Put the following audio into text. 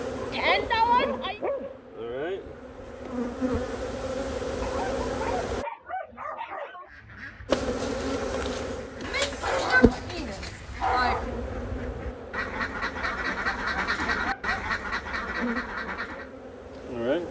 10 that one? Alright. Mr. Penis. Like. Alright.